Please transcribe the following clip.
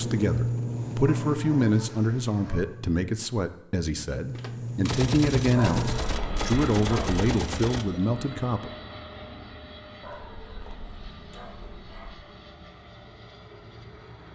together, put it for a few minutes under his armpit to make it sweat, as he said, and taking it again out, drew it over a ladle filled with melted copper.